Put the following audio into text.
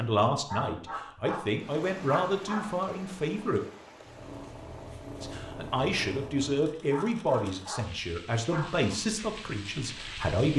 And last night, I think I went rather too far in favour of it. And I should have deserved everybody's censure as the basest of creatures had I been